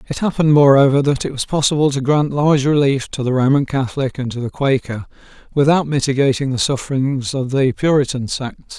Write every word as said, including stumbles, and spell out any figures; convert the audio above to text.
It happened, moreover, that it was possible to grant large relief to the Roman Catholic and to the Quaker without mitigating the sufferings of the Puritan sects.